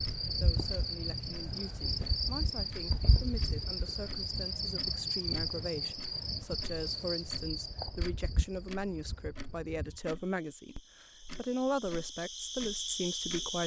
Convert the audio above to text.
though certainly lacking in beauty, might, I think, be permitted under circumstances of extreme aggravation, such as, for instance, the rejection of a manuscript by the editor of a magazine, but in all other respects the list seems to be quite